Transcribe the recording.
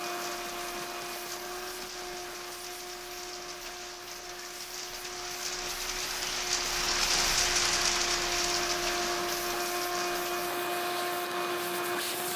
(no speech)